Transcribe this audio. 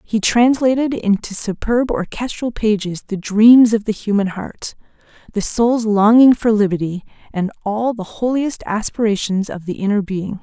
He translated into superb orchestral pages the dreams of the human heart, the soul's longing for liberty, and all the holiest aspirations of the inner being.